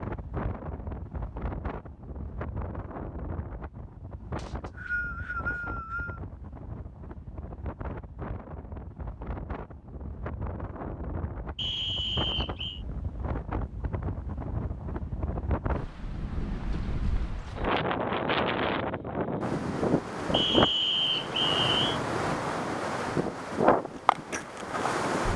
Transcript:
(no speech)